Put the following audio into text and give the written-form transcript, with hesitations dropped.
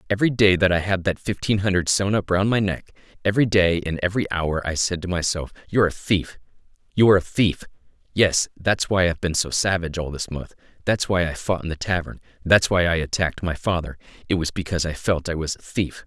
Every day that I had that 1500 sewn up around my neck, every day and every hour I said to myself, "You're a thief. You're a thief." Yes, that's why I've been so savage all this month. That's why I fought in the tavern. That's why I attacked my father. It was because I felt I was a thief.